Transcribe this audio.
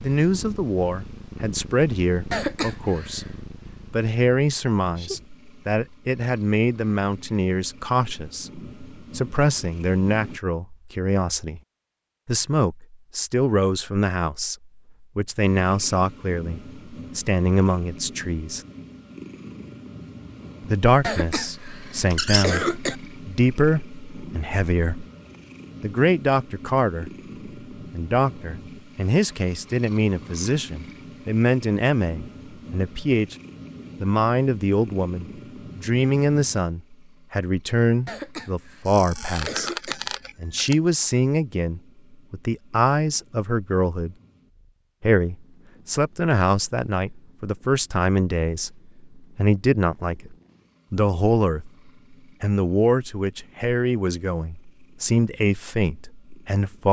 The news of the war had spread here, of course, but Harry surmised that it had made the mountaineers cautious, suppressing their natural curiosity. The smoke still rose from the house, which they now saw clearly, standing among its trees. The darkness sank down, deeper and heavier. The great Dr. Carter, and doctor, in his case, didn't mean a physician. It meant an M.A. and a Ph.D. The mind of the old woman, dreaming in the sun, had returned to the far past, and she was seeing again with the eyes of her girlhood. Harry slept in a house that night for the first time in days, and he did not like it. The whole earth, and the war to which Harry was going, seemed a faint and far